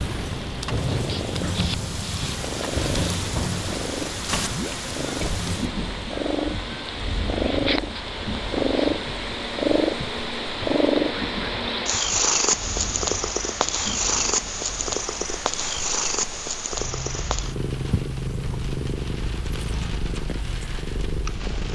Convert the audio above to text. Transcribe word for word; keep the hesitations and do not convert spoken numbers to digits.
(no speech)